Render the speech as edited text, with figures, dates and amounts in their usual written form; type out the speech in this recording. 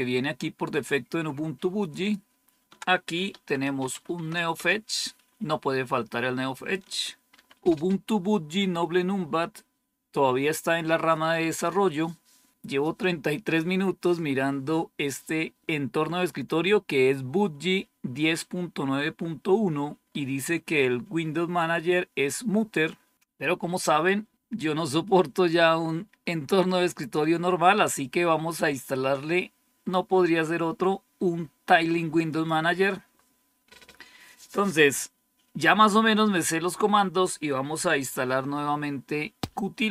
que viene aquí por defecto en Ubuntu Budgie. Aquí tenemos un NeoFetch, no puede faltar el NeoFetch. Ubuntu Budgie Noble Numbat todavía está en la rama de desarrollo. Llevo 33 minutos mirando este entorno de escritorio que es Budgie 10.9.1 y dice que el Windows Manager es Mutter, pero como saben yo no soporto ya un entorno de escritorio normal, así que vamos a instalarle, no podría ser otro, un Tiling Windows Manager. Entonces ya más o menos me sé los comandos y vamos a instalar nuevamente Qt.